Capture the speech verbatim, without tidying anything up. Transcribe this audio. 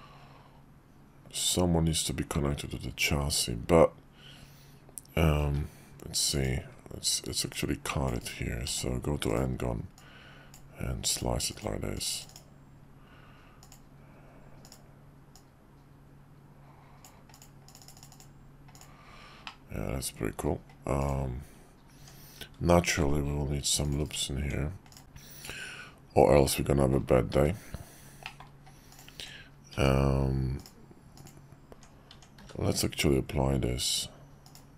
someone needs to be connected to the chassis, but um, let's see, it's, it's actually carded here, so go to Ngon and slice it like this. Yeah, that's pretty cool. Um, naturally, we will need some loops in here, or else we're gonna have a bad day. Um, let's actually apply this